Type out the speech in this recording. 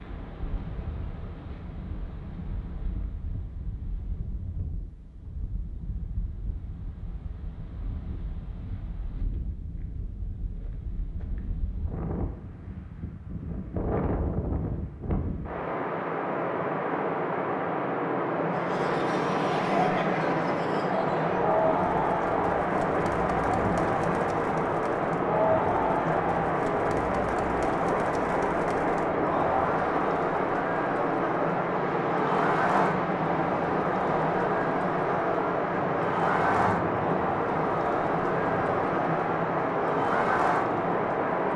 (no speech)